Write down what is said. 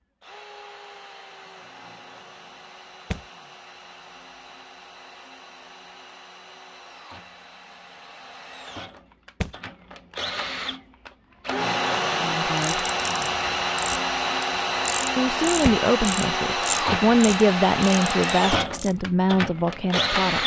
Though soon in the open country, if one may give that name to a vast extent of mounds of volcanic products,